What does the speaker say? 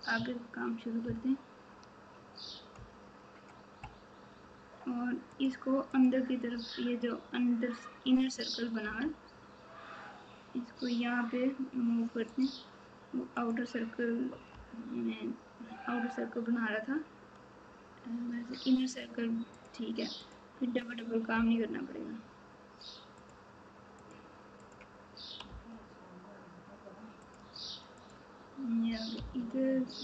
आगे काम शुरू करते हैं और इसको अंदर की तरफ, ये जो अंदर इनर सर्कल बना है इसको यहाँ पे मूव करते हैं। आउटर सर्कल में आउटर सर्कल बना रहा था, वैसे इनर सर्कल ठीक है, फिर डबल काम नहीं करना पड़ेगा। इधर